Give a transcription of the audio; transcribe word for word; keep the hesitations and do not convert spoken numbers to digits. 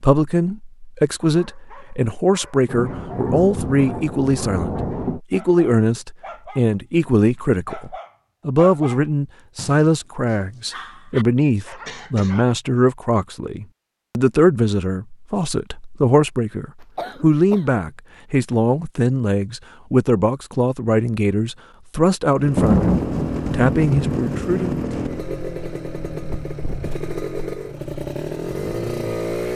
Publican, Exquisite, and Horsebreaker were all three equally silent, equally earnest, and equally critical. Above was written Silas Craggs, and beneath, the Master of Croxley. The third visitor, Fawcett, the horsebreaker, who leaned back, his long, thin legs, with their boxcloth riding gaiters, thrust out in front, tapping his protruding